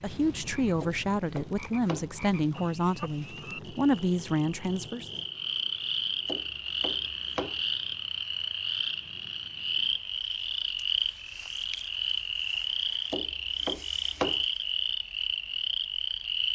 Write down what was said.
A huge tree overshadowed it, with limbs extending horizontally. One of these ran transversely.